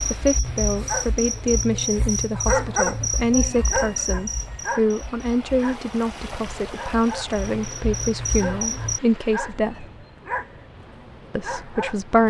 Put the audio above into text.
The 5th bill forbade the admission into the hospital of any sick person who, on entering, did not deposit £1 to pay for his funeral in case of death, which was burned